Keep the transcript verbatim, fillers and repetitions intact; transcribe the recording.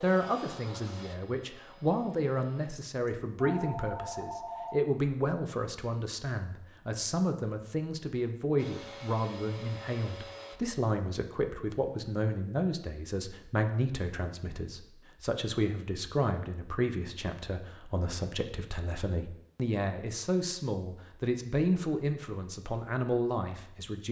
There are other things in the air which, while they are unnecessary for breathing purposes, it will be well for us to understand, as some of them are things to be avoided rather than inhaled. This line was equipped with what was known in those days as magnetotransmitters, such as we have described in a previous chapter on the subject of telephony. The air is so small that its baneful influence upon animal life is reduced